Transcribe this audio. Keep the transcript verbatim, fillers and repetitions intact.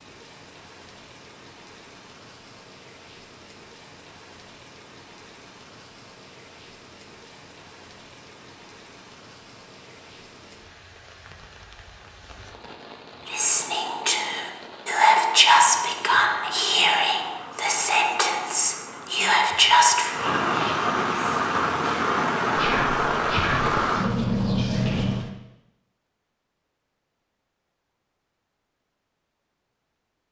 Listening to, you have just begun hearing the sentence you have just